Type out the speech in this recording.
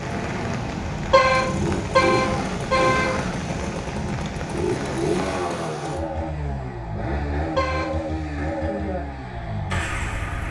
(no speech)